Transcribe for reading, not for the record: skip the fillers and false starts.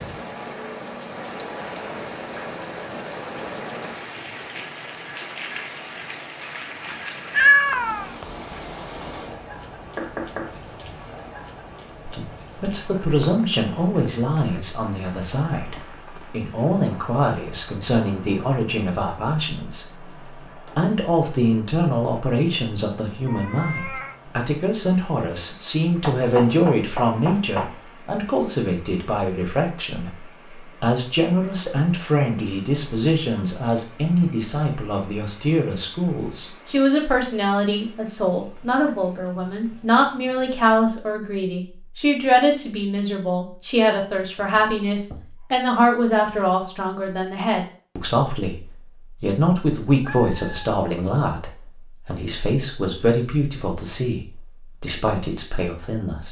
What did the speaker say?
But the presumption always lies on the other side, in all inquiries concerning the origin of our passions, and of the internal operations of the human mind. Atticus and Horace seem to have enjoyed from nature, and cultivated by reflection, as generous and friendly dispositions as any disciple of the austerer schools. She was a personality, a soul, not a vulgar woman, not merely callous or greedy. She dreaded to be miserable. She had a thirst for happiness, and the heart was after all stronger than the head. He spoke softly, yet not with the weak voice of a starveling lad, and his face was very beautiful to see, despite its pale thinness.